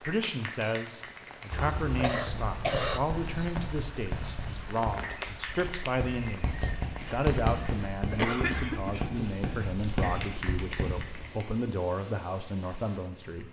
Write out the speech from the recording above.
Tradition says a trapper named Scott, while returning to the States, was robbed and stripped by the Indians, gutted out the man needlessly caused to be made for him in Froggy Key, which would open the door of the house in Northumberland Street.